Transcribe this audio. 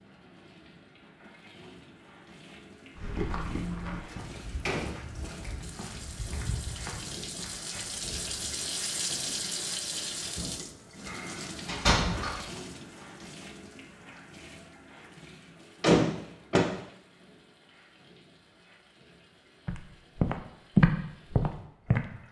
(no speech)